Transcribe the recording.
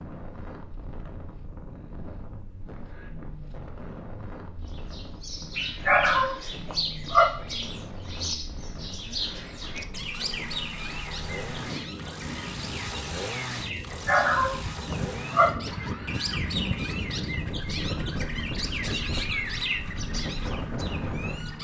(no speech)